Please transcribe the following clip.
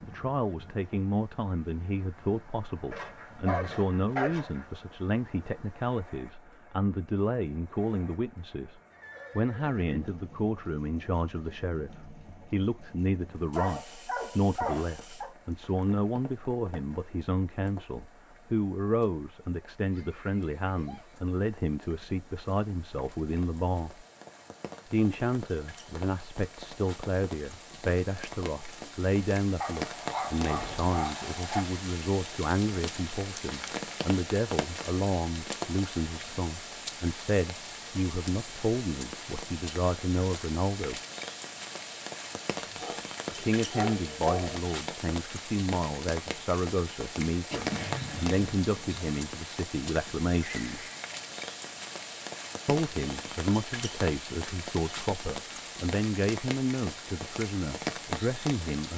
The trial was taking more time than he had thought possible, and he saw no reason for such lengthy technicalities and the delay in calling the witnesses. When Harry entered the courtroom in charge of the sheriff, he looked neither to the right nor to the left, and saw no one before him but his own counsel, who arose and extended a friendly hand and led him to a seat beside himself within the bar. The enchanter, with an aspect still cloudier, bade Ashtaroth lay down that look, and made signs as if he would resort to angrier compulsion, and the devil, alarmed, loosened his tongue, and said, "You have not told me what you desire to know of Rinaldo." The king, attended by his lords, came 15 miles out of Saragossa to meet him, and then conducted him into the city with acclamations. He told him as much of the case as he thought proper, and then gave him a note to the prisoner, addressing him